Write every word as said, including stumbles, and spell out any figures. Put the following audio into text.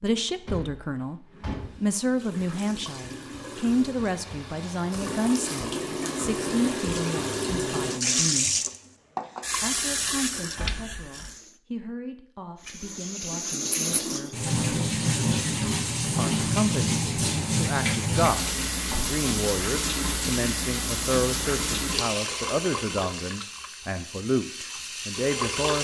But a shipbuilder colonel, Meserve of New Hampshire, came to the rescue by designing a gun sling sixteen feet in length and five in beam. After a conference with Pepperell, he hurried off to begin the blockade of Lewisburg. On company to act as guards, green warriors commencing a thorough search of the palace for other Zodongans and for loot. The day before